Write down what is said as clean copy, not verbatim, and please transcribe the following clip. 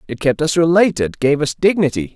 It kept us related, gave us dignity.